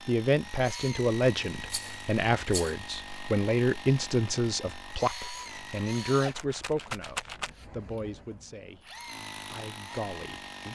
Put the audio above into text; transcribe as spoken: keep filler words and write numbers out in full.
The event passed into a legend, and afterwards, when later instances of pluck and endurance were spoken of, the boys would say, "By golly,